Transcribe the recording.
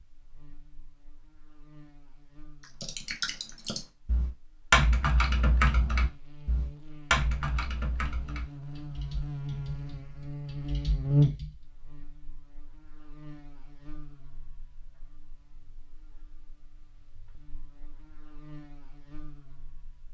(no speech)